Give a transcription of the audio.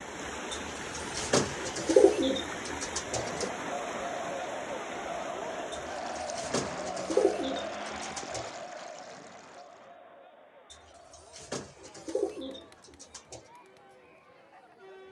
(no speech)